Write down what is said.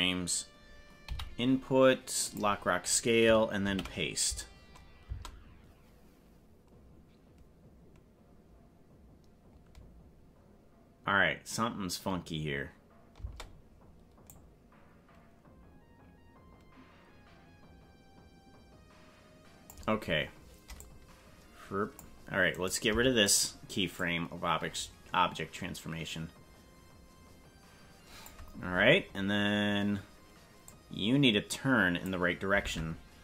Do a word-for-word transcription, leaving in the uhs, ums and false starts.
frames. Input, lock rock scale, and then paste. Alright, something's funky here. Okay. Alright, let's get rid of this keyframe of object, object transformation. Alright, and then you need to turn in the right direction.